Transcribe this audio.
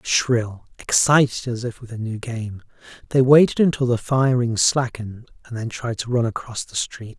shrill, excited as if with a new game. They waited until the firing slackened and then tried to run across the street.